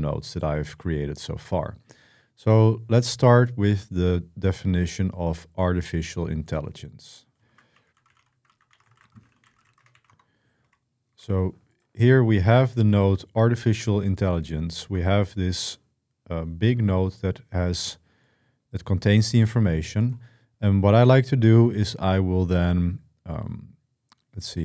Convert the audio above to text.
notes that I've created so far. So let's start with the definition of artificial intelligence. So here we have the node artificial intelligence. We have this big node that contains the information. And what I like to do is I will then, let's see,